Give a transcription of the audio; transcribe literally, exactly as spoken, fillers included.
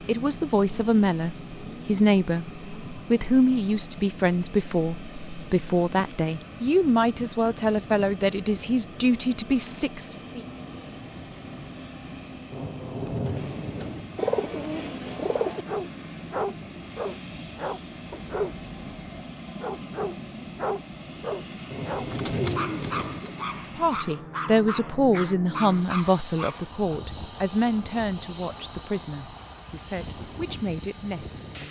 It was the voice of Ammella, his neighbour, with whom he used to be friends before, before that day. "You might as well tell a fellow that it is his duty to be six feet." Party. There was a pause in the hum and bustle of the court as men turned to watch the prisoner, he said, which made it necessary.